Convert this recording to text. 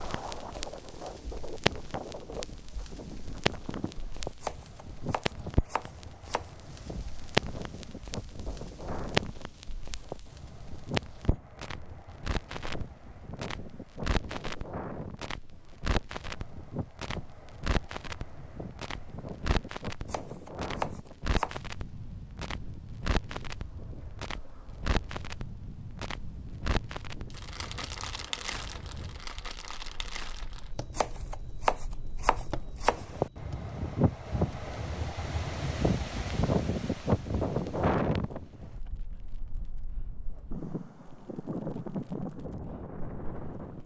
(no speech)